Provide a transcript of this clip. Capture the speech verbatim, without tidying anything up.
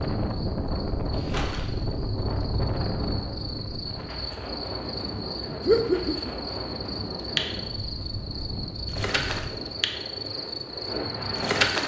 (no speech)